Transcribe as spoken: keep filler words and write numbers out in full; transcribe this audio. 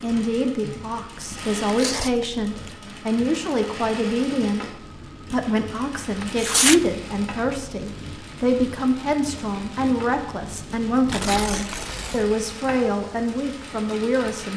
Indeed, the ox is always patient and usually quite obedient. But when oxen get heated and thirsty, they become headstrong and reckless and won't obey. There was frail and weak from the wearisome